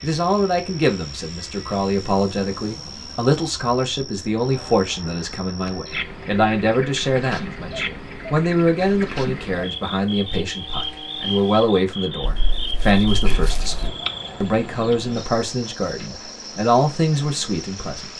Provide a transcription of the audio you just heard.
"It is all that I can give them," said Mr. Crawley apologetically. "A little scholarship is the only fortune that has come in my way, and I endeavoured to share that with my children." When they were again in the pony carriage behind the impatient Puck, and were well away from the door, Fanny was the first to speak. The bright colours in the parsonage garden, and all things were sweet and pleasant.